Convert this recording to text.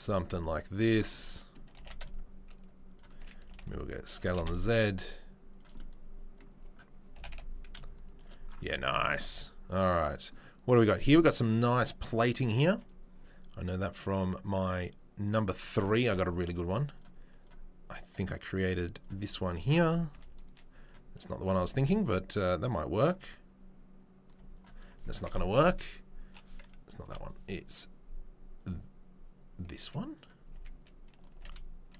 something like this. Maybe we'll go scale on the Z. Yeah, nice. Alright. What do we got here? We've got some nice plating here. I know that from my number 3. I got a really good one. I think I created this one here. It's not the one I was thinking, but that might work. That's not going to work. It's not that one. It's this one.